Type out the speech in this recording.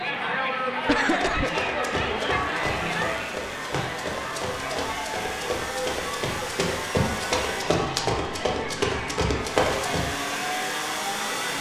(no speech)